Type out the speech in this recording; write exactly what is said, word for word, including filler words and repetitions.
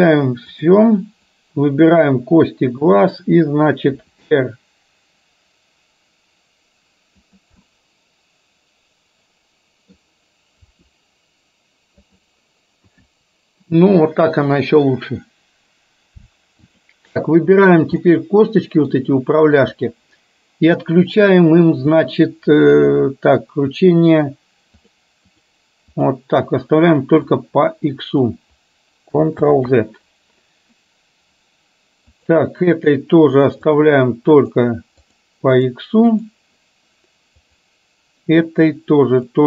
Ставим все. Выбираем кости глаз и значит R. Ну, вот так она еще лучше. Так, выбираем теперь косточки, вот эти управляшки. И отключаем им, значит, э, так, кручение. Вот так, оставляем только по X. контрол зет. Так, этой тоже оставляем только по X. Этой тоже, тоже.